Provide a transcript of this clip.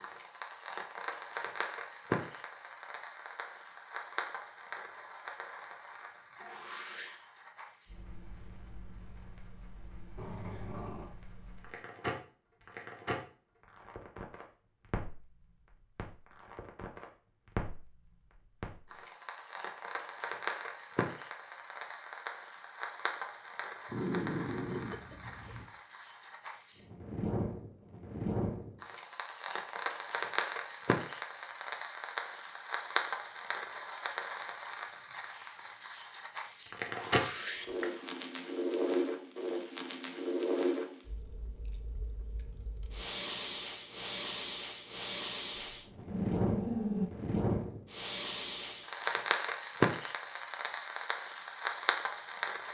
(no speech)